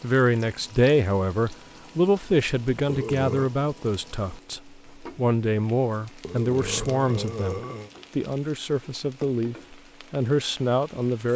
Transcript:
The very next day, however, little fish had begun to gather about those tufts. One day more, and there were swarms of them. The under surface of the leaf, and her snout on the very